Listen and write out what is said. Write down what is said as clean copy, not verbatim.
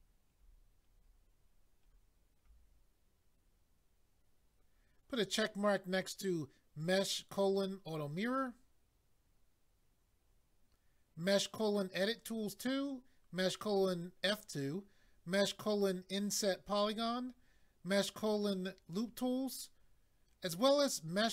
Put a check mark next to mesh : auto mirror. Mesh : edit tools 2. Mesh : F2. Mesh : inset polygon. Mesh : loop tools. As well as mesh